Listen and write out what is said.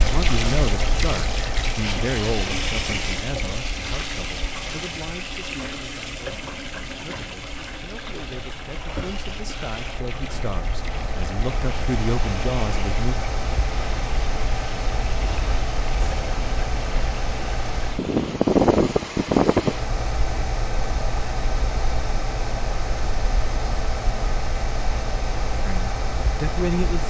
How do you know that the shark, being very old and suffering from asthma and heart trouble, was obliged to sleep in a downward position because of this? Pinocchio was able to catch a glimpse of the sky filled with stars, as he looked up through the open jaws of his moving mouth. Decorating it with